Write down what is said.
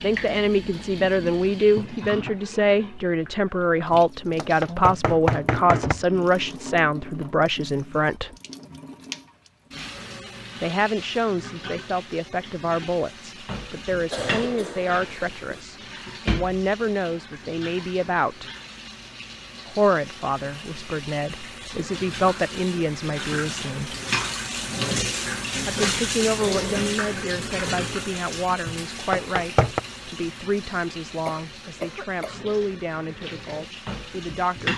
I think the enemy can see better than we do, he ventured to say, during a temporary halt to make out if possible what had caused a sudden rush of sound through the brushes in front. They haven't shown since they felt the effect of our bullets, but they're as cunning as they are treacherous, and one never knows what they may be about. Horrid, Father, whispered Ned, as if he felt that Indians might be listening. I've been thinking over what young Ned here said about dipping out water, and he's quite right. To be 3 times as long, as they tramped slowly down into the gulch, with the doctor